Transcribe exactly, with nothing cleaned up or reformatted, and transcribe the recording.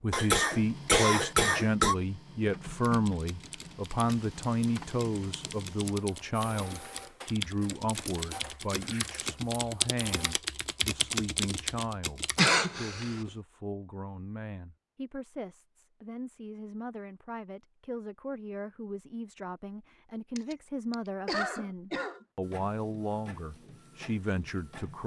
with his feet placed gently yet firmly upon the tiny toes of the little child, he drew upward by each small hand the sleeping child till he was a full-grown man. He persists, then sees his mother in private, kills a courtier who was eavesdropping, and convicts his mother of her sin. A while longer she ventured to cry.